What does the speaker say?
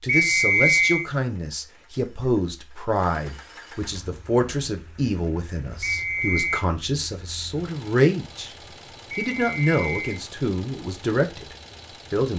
To this celestial kindness he opposed pride, which is the fortress of evil within us. He was conscious of a sort of rage. He did not know against whom it was directed. It filled him